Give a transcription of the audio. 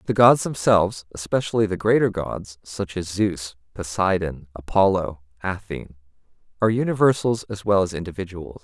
The gods themselves, especially the greater gods, such as Zeus, Poseidon, Apollo, Athene, are universals as well as individuals.